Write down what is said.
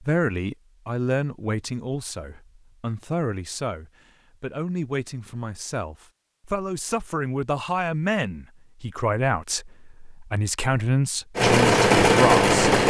Verily, I learn waiting also, and thoroughly so, but only waiting for myself. Fellow suffering with the higher men, he cried out, and his countenance turned to brass.